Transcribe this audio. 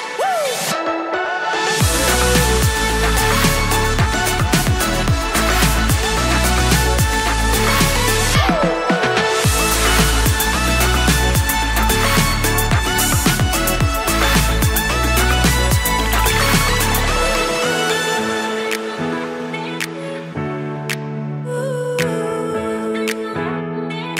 (no speech)